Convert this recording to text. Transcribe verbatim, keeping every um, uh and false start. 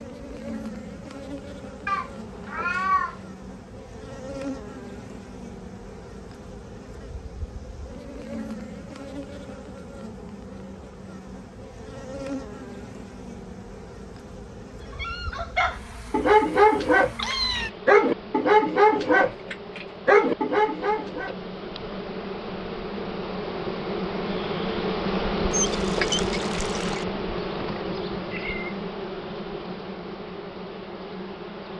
(no speech)